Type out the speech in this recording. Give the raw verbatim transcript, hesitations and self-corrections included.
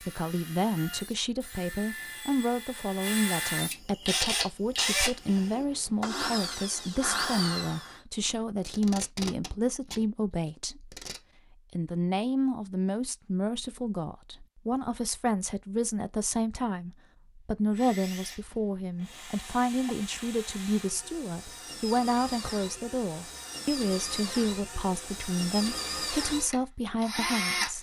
The colleague then took a sheet of paper and wrote the following letter, at the top of which he put in very small characters this formula to show that he must be implicitly obeyed. In the name of the most merciful God. One of his friends had risen at the same time, but Noureddin was before him, and finding the intruder to be the steward, he went out and closed the door. Curious to hear what passed between them, hid himself behind the hangings.